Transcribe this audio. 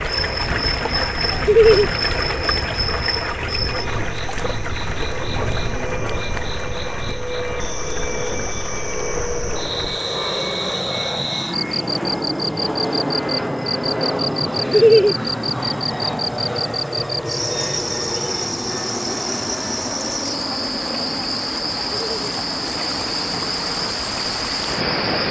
(no speech)